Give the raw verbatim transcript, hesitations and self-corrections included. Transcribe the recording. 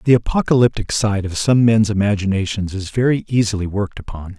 The apocalyptic side of some men's imaginations is very easily worked upon.